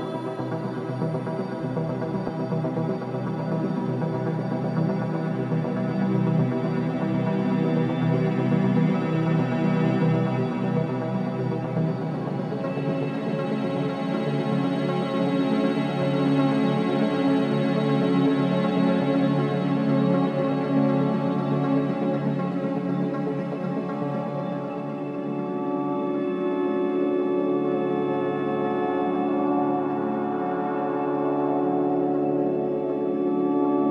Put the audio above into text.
(no speech)